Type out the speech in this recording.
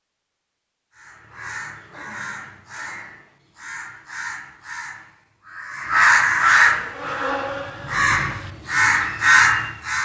(no speech)